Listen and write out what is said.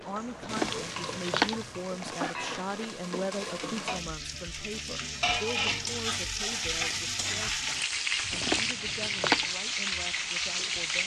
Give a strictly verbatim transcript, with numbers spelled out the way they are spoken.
Army contractors made uniforms out of shoddy and leather accoutrements from paper, filled the floors of hay bales with scraps, and treated the government right and left without forbearance.